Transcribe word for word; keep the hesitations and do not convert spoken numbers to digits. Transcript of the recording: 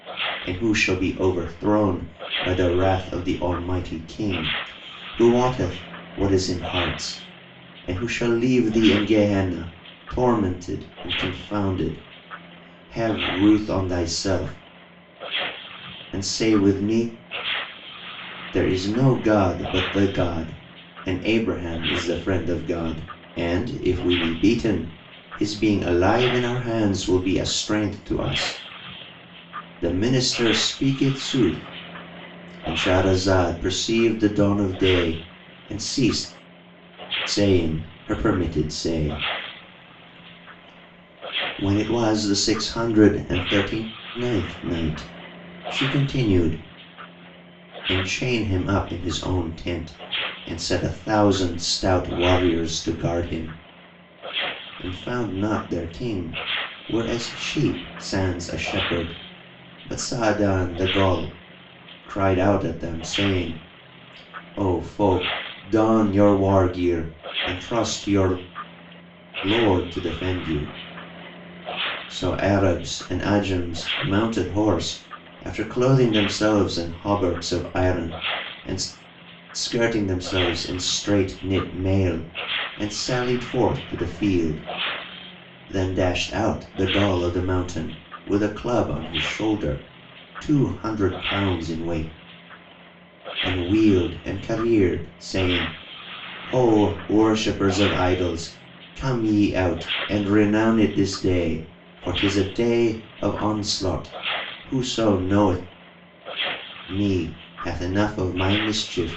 and who shall be overthrown by the wrath of the Almighty King, who wotteth what is in hearts? And who shall leave thee in Gehenna, tormented and confounded? Have ruth on thyself, and say with me, there is no God but the God, and Abraham is the friend of God. And if we be beaten, his being alive in our hands will be a strength to us. The minister speaketh sooth. And Shahrazad perceived the dawn of day, and ceased saying her permitted say. When it was the six hundred and thirty-ninth night, she continued, and chained him up in his own tent, and set a thousand stout warriors to guard him, and found not their king, whereas sheep sans a shepherd. But Sa'adan the Gaul cried out at them, saying, O folk, don your war gear, and trust your Lord to defend you. So Arabs and Ajams mounted horse, after clothing themselves in hauberks of iron, and skirting themselves in straight knit mail, and sallied forth to the field. Then dashed out the Gaul of the mountain, with a club on his shoulder, two hundred pounds in weight, and wheeled and careered, saying, O worshippers of idols, come ye out, and renown it this day, for 'tis a day of onslaught. Whoso knoweth me hath enough of my mischief